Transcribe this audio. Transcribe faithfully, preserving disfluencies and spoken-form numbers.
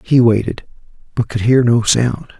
He waited, but could hear no sound.